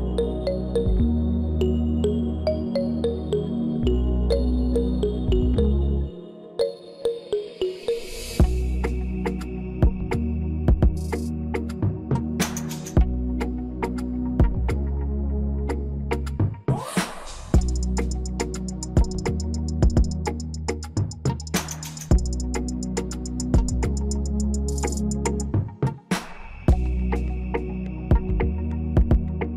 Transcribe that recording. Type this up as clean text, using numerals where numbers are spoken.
(no speech)